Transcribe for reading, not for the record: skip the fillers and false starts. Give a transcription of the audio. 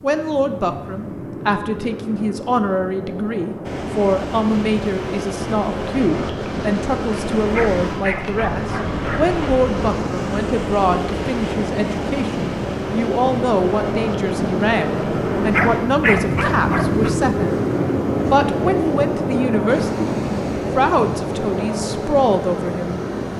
When Lord Buckram, after taking his honorary degree, for alma mater is a snob too, and truckles to a lord like the rest, when Lord Buckram went abroad to finish his education, you all know what dangers he ran, and what numbers of caps were set him. But when he went to the university, crowds of toadies sprawled over him,